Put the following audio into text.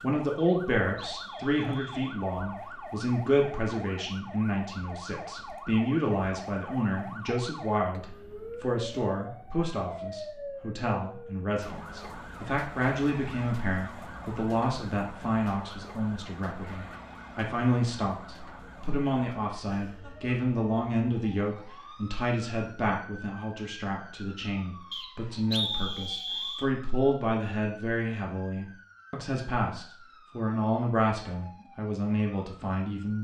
One of the old barracks, 300 feet long, was in good preservation in 1906, being utilized by the owner, Joseph Wild, for a store, post office, hotel, and residence. The fact gradually became apparent that the loss of that fine ox was almost irreparable. I finally stopped, put him on the offside, gave him the long end of the yoke, and tied his head back with that halter strap to the chain, but to no purpose, for he pulled by the head very heavily. 6 has passed, for in all Nebraska I was unable to find even